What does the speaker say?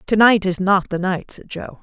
"Tonight is not the night," said Joe.